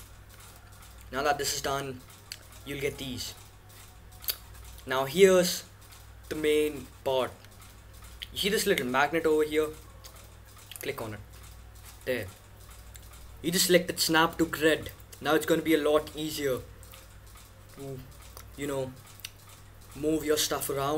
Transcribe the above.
Now that this is done, you'll get these. Now here's the main part. You see this little magnet over here? Click on it. There. You just select snap to grid. Now it's going to be a lot easier to, move your stuff around.